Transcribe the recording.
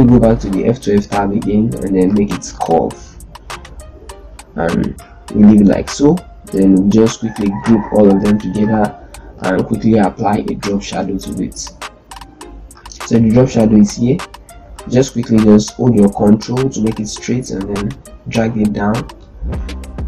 go back to the F12 tab again and then make it curve, and we leave it like so. Then we just quickly group all of them together and quickly apply a drop shadow to it. So the drop shadow is here. Just quickly just hold your control to make it straight and then drag it down